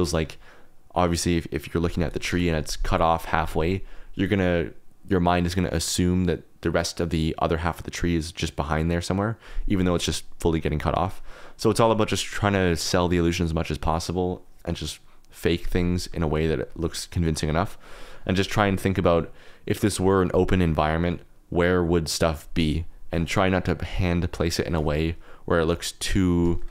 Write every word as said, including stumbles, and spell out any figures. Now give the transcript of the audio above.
It's like, obviously, if, if you're looking at the tree and it's cut off halfway, you're gonna, your mind is gonna assume that the rest of the other half of the tree is just behind there somewhere, even though it's just fully getting cut off. So it's all about just trying to sell the illusion as much as possible and just fake things in a way that it looks convincing enough, and just try and think about, if this were an open environment, where would stuff be, and try not to hand place it in a way where it looks too